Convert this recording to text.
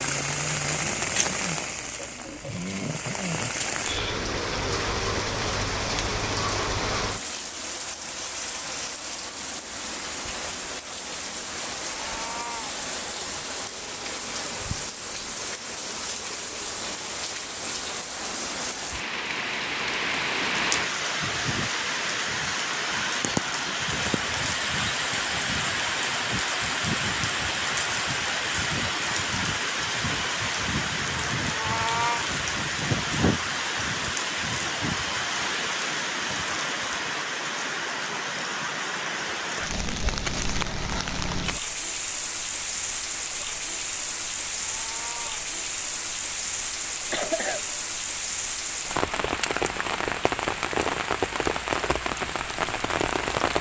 (no speech)